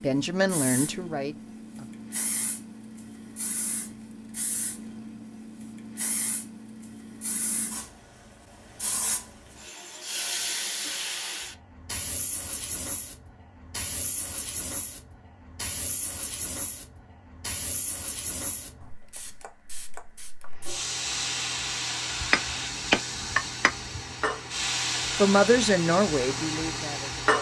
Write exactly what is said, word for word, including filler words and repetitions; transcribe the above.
Benjamin learned to write. The mothers in Norway believe that